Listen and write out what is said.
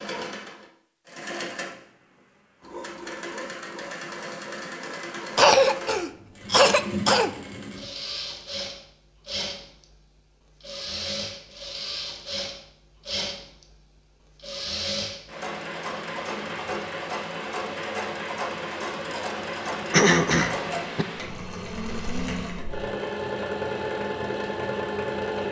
(no speech)